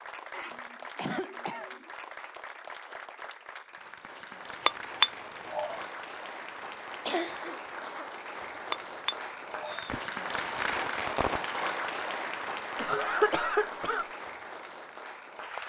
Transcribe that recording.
(no speech)